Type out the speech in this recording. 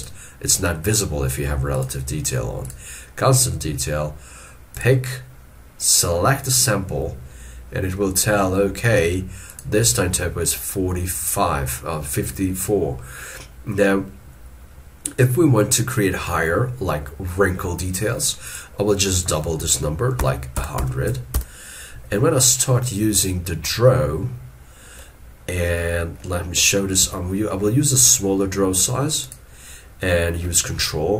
It's not visible if you have relative detail on. Constant detail, select a sample, and it will tell, okay, this tine topo is 54. Now, if we want to create higher, like wrinkle details, I will just double this number, like 100. And when I start using the draw, and let me show this on view, I will use a smaller draw size and use Control